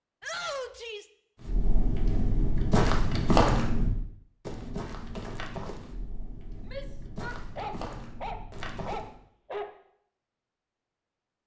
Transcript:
Oh, jeez!